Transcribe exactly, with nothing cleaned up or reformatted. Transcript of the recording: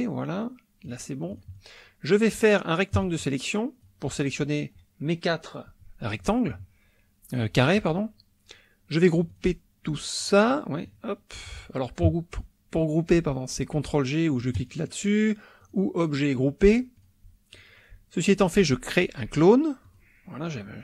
Et voilà, là c'est bon. Je vais faire un rectangle de sélection pour sélectionner mes quatre rectangles, euh, carrés, pardon. Je vais grouper tout ça, ouais, hop. Alors pour, groupe, pour grouper, pardon, c'est contrôle G où je clique là-dessus, ou objet groupé. Ceci étant fait, je crée un clone. Voilà,